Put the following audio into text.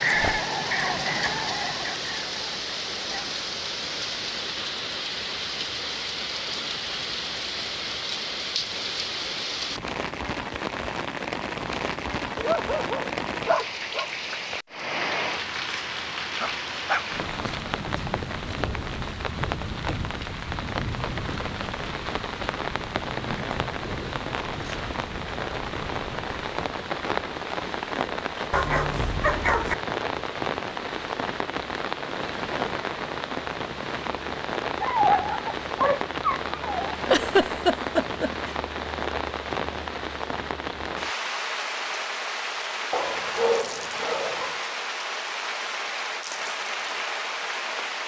(no speech)